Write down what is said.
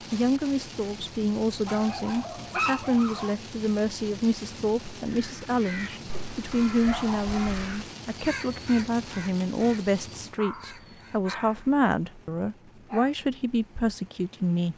Younger Miss Thorpe's being also dancing, Catherine was left to the mercy of Mrs. Thorpe and Mrs. Allen, between whom she now remained. I kept looking about for him in all the best streets. I was half mad. Why should he be persecuting me?